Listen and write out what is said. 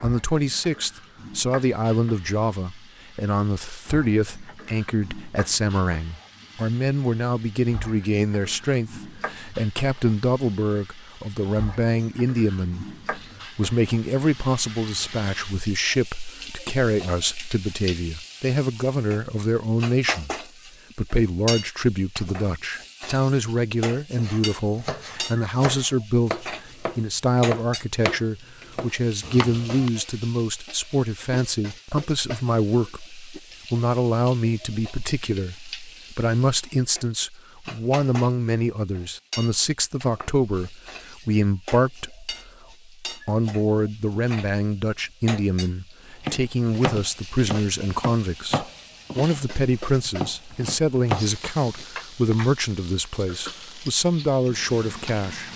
On the 26th saw the island of Java, and on the 30th anchored at Samarang. Our men were now beginning to regain their strength, and Captain Doddelberg of the Rembang Indiaman was making every possible dispatch with his ship to carry us to Batavia. They have a governor of their own nation, but pay large tribute to the Dutch. The town is regular and beautiful, and the houses are built in a style of architecture which has given loose to the most sportive fancy. The compass of my work will not allow me to be particular, but I must instance one among many others. On the 6th of October, we embarked on board the Rembang Dutch Indiaman, taking with us the prisoners and convicts. One of the petty princes, in settling his account with a merchant of this place, was some dollars short of cash.